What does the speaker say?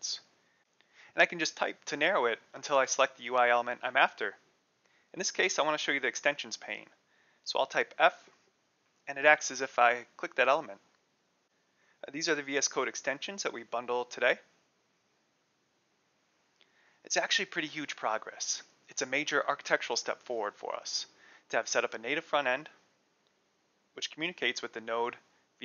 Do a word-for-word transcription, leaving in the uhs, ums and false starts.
And I can just type to narrow it until I select the U I element I'm after. In this case, I want to show you the extensions pane. So I'll type F, and it acts as if I click that element. Uh, these are the V S Code extensions that we bundle today. It's actually pretty huge progress. It's a major architectural step forward for us to have set up a native front end which communicates with the Node